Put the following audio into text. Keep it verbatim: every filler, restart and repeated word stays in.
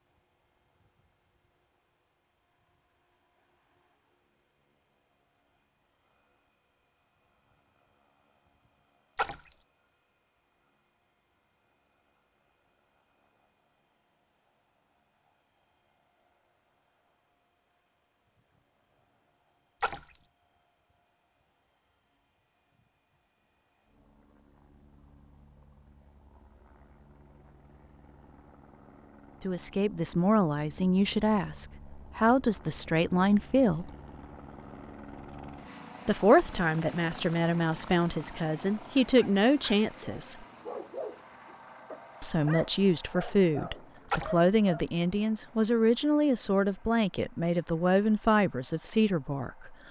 To escape this moralizing, you should ask, how does the straight line feel? The fourth time that Master Meadow Mouse found his cousin, he took no chances. So much used for food. The clothing of the Indians was originally a sort of blanket made of the woven fibers of cedar bark,